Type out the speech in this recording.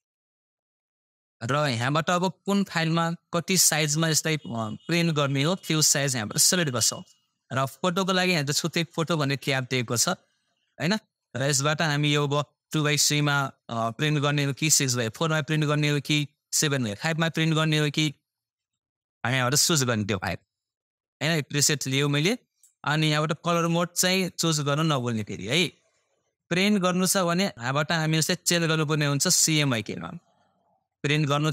र यहाँबाट अब कुन फाइलमा कति साइजमा यसलाई प्रिन्ट गर्ने हो त्यो साइज यहाँबाट सिलेक्ट गर्छौँ र फोटोको लागि यहाँ छुट्टै फोटो भन्ने ट्याब दिएको छ हैन र यसबाट हामी यो 2:3 मा प्रिन्ट गर्ने हो कि 6:4 मा प्रिन्ट गर्ने हो कि 7:5 मा प्रिन्ट गर्ने हो कि हामी यहाँबाट चुज गर्ने त्यो फाइल हैन प्रिसेट लियो मैले अनि यहाँबाट कलर मोड चाहिँ चुज गर्न नभुल्ने फेरि है प्रिन्ट गर्नु छ भने यहाँबाट हामी यसलाई चेन्ज गर्नुपर्ने हुन्छ CMYK मा प्रिन्ट गर्नु